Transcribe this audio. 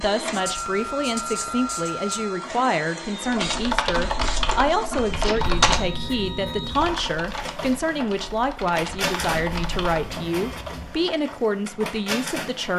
Thus much briefly and succinctly as you required concerning Easter, I also exhort you to take heed that the tonsure, concerning which likewise you desired me to write to you, be in accordance with the use of the Church